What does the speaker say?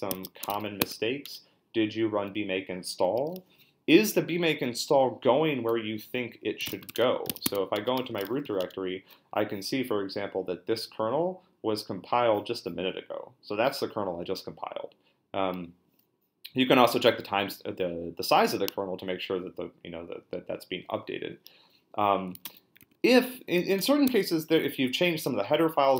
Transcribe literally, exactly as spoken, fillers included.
some common mistakes. Did you run bmake install? Is the bmake install going where you think it should go? So if I go into my root directory, I can see, for example, that this kernel was compiled just a minute ago. So that's the kernel I just compiled. Um, you can also check the times, the the size of the kernel to make sure that the you know that, that that's being updated. Um, if in, in certain cases, there, if you've changed some of the header files